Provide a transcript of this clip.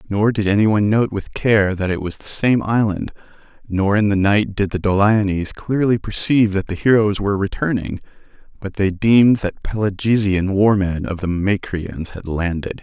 Nor did anyone note with care that it was the same island, nor in the night did the Doliones clearly perceive that the heroes were returning, but they deemed that Pelagesian warmen of the Macrians had landed.